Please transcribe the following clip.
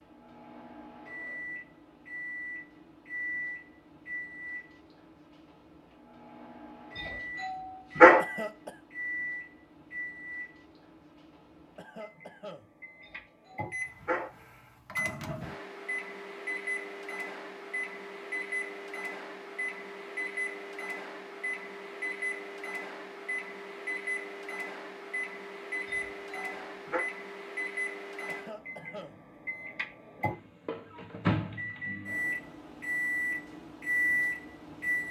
(no speech)